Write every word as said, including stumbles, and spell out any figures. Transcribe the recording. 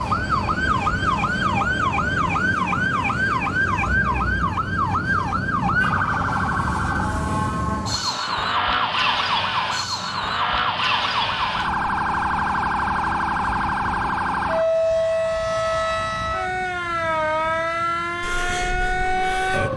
(no speech)